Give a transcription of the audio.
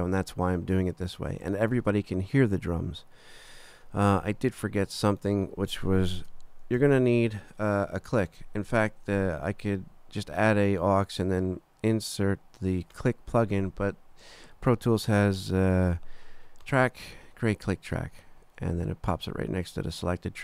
and that's why I'm doing it this way, and everybody can hear the drums. I did forget something, which was you're gonna need a click. In fact, I could just add a aux and then insert the click plugin, but Pro Tools has track, create click track, and then it pops it right next to the selected track.